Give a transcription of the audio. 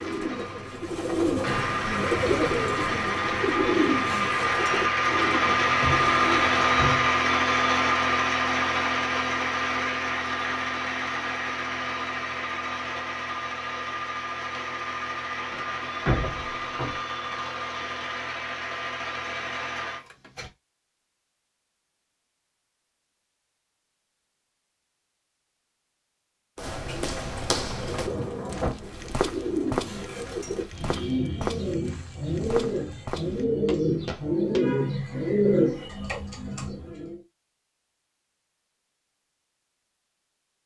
(no speech)